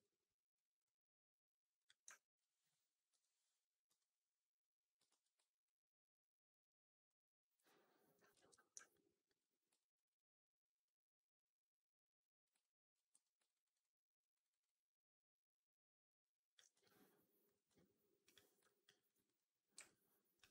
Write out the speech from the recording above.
(no speech)